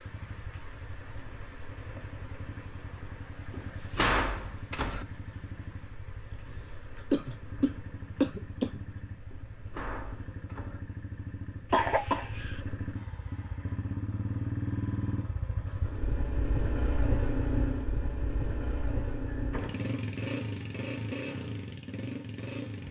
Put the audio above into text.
(no speech)